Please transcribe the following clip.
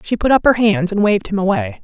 She put up her hands and waved him away.